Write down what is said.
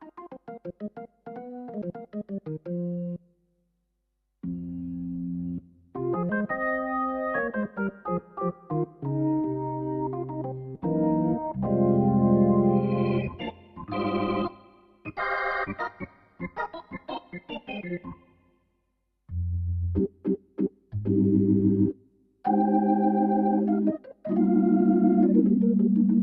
(no speech)